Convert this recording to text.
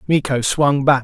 Miko swung back,